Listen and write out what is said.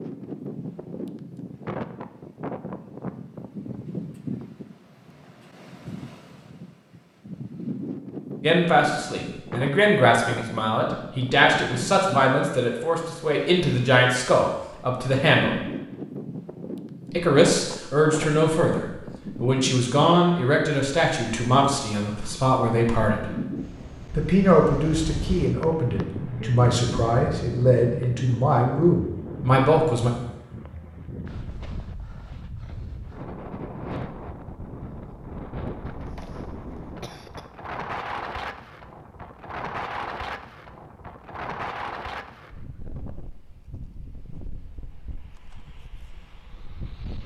Again fast asleep, and again grasping his mallet, he dashed it with such violence that it forced its way into the giant's skull, up to the handle. Icarus urged her no further, but when she was gone, erected a statue to Modesty on the spot where they parted. Peppino produced a key and opened it. To my surprise, it led into my room. My bulk was my...